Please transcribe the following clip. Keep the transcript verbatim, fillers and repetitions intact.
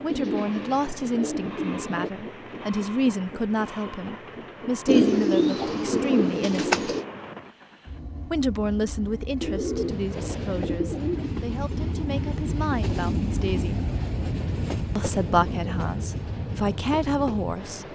Winterbourne had lost his instinct in this matter, and his reason could not help him. Miss Daisy Miller looked extremely innocent. Winterbourne listened with interest to these disclosures. They helped him to make up his mind about Miss Daisy. "Well," said Blockhead Hans, "if I can't have a horse,